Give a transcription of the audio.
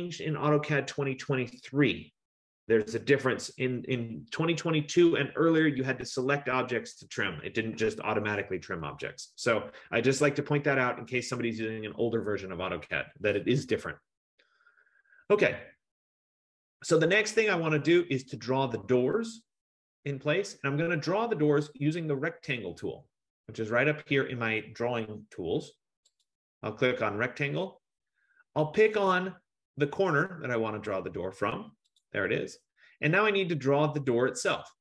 in AutoCAD 2023. There's a difference. In 2022 and earlier, you had to select objects to trim. It didn't just automatically trim objects. So I just like to point that out in case somebody's using an older version of AutoCAD, that it is different. Okay, so the next thing I want to do is to draw the doors in place. And I'm going to draw the doors using the rectangle tool, which is right up here in my drawing tools. I'll click on rectangle. I'll pick on the corner that I want to draw the door from. There it is. And now I need to draw the door itself.